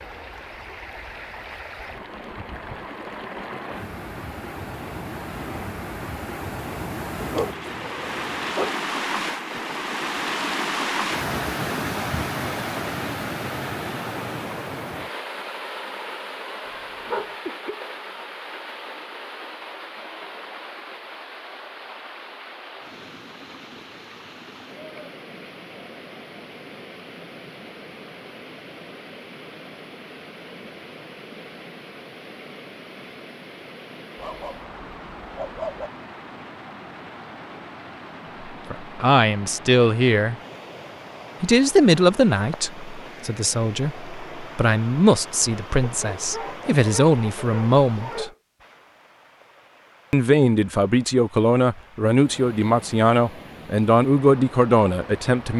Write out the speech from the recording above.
I am still here. It is the middle of the night, said the soldier, but I must see the princess, if it is only for a moment. In vain did Fabrizio Colonna, Ranuzio di Marziano, and Don Ugo di Cordona attempt to